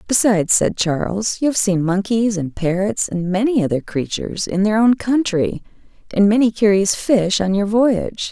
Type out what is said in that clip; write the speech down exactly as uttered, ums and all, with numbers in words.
Besides, said Charles, you have seen monkeys and parrots and many other creatures in their own country, and many curious fish on your voyage.